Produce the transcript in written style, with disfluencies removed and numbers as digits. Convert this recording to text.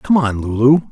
Come on, Lulu.